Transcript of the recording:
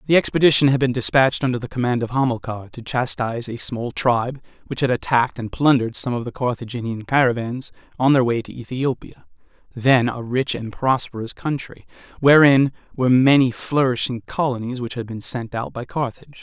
The expedition had been dispatched under the command of Hamilcar to chastise a small tribe which had attacked and plundered some of the Carthaginian caravans on their way to Ethiopia, then a rich and prosperous country, wherein were many flourishing colonies which had been sent out by Carthage.